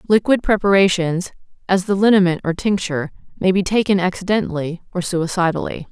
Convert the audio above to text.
Liquid preparations, as the liniment or tincture, may be taken accidentally or suicidally.